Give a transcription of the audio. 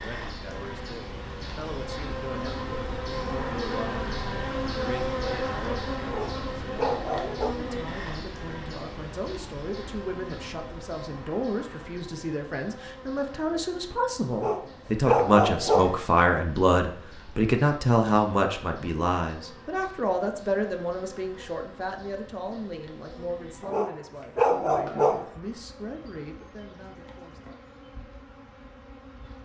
Own story, the two women had shut themselves indoors, refused to see their friends, and left town as soon as possible. They talked much of smoke, fire, and blood, but he could not tell how much might be lies. But after all, that's better than one of us being short and fat and the other tall and lean, like Morgan Sloan and his wife. Miss Gregory, but then